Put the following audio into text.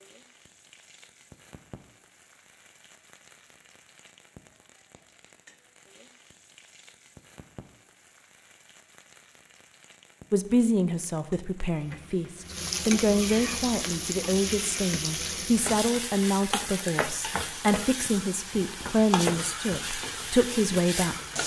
Was busying herself with preparing a feast. Then going very quietly to the ogre's stable, he saddled and mounted the horse, and fixing his feet firmly in the stirrup, took his way back.